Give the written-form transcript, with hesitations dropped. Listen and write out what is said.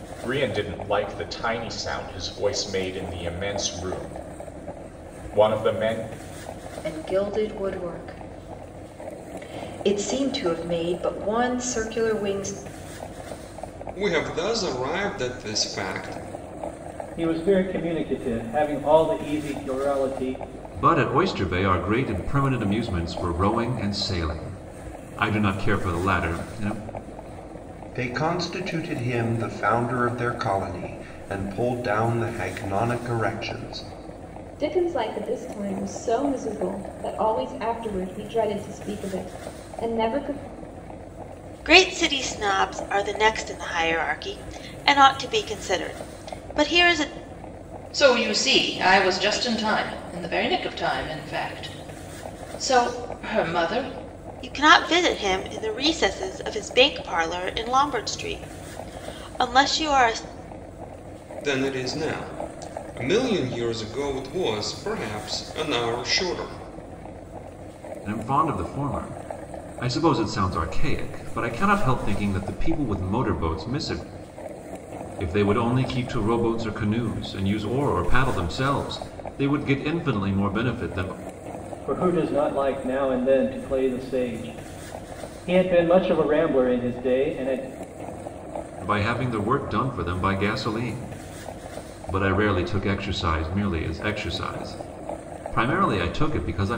Brian didn't like the tiny sound his voice made in the immense room. One of the men, and gilded woodwork. It seemed to have made but one circular wings. We have thus arrived at this fact. He was very communicative, having all the easy plurality. But at Oyster Bay our great and permanent amusements were rowing and sailing. I do not care for the latter, They constituted him the founder of their colony, and pulled down the Hagnonic erections. Dickens' life at this time was so miserable that always afterward he dreaded to speak of it, and never could. Great city snobs are the next in the hierarchy, and ought to be considered. But here is a... So you see, I was just in time, in the very nick of time, in fact. So, her mother? You cannot visit him in the recesses of his bank parlor in Lombard Street, unless you are Then it is now. 1,000,000 years ago it was, perhaps, an hour shorter. I'm fond of the former. I suppose it sounds archaic, but I cannot help thinking that the people with motorboats miss it. If they would only keep to rowboats or canoes, and use oar or paddle themselves, they would get infinitely more benefit than... For who does not like now and then to play the sage? He had been much of a rambler in his day, and had... By having the work done for them by gasoline. But I rarely took exercise merely as exercise. Primarily I took it because I